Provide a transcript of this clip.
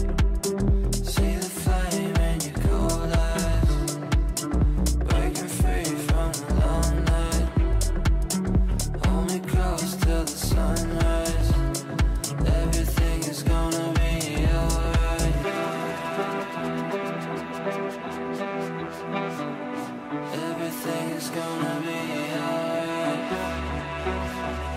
Everything is gonna be